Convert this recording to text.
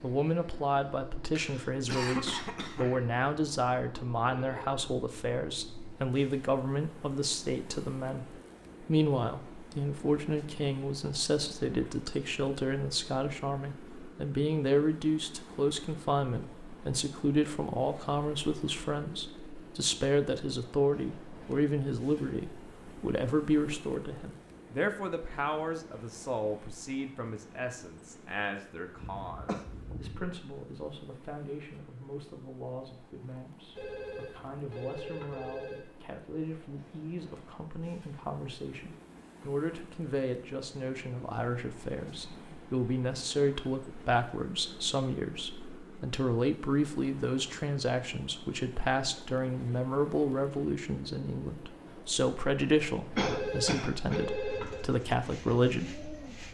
The women applied by petition for his release, but were now desired to mind their household affairs and leave the government of the state to the men. Meanwhile, the unfortunate king was necessitated to take shelter in the Scottish army, and being there reduced to close confinement and secluded from all commerce with his friends, despaired that his authority, or even his liberty, would ever be restored to him. Therefore the powers of the soul proceed from its essence as their cause. This principle is also the foundation of most of the laws of good manners, a kind of lesser morality calculated for the ease of company and conversation. In order to convey a just notion of Irish affairs, it will be necessary to look backwards some years, and to relate briefly those transactions which had passed during memorable revolutions in England, so prejudicial, as he pretended, to the Catholic religion.